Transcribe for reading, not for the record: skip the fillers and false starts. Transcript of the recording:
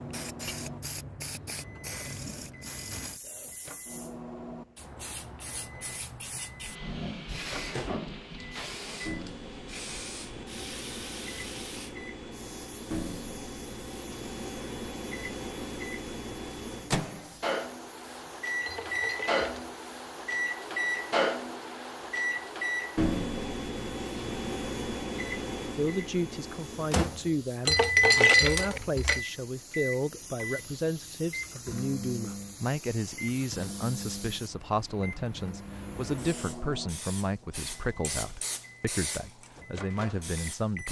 All the duties confided to them until their places shall be filled by representatives of the new Duma. Mike at his ease and unsuspicious of hostile intentions was a different person from Mike with his prickles out, Vickersbag, as they might have been in some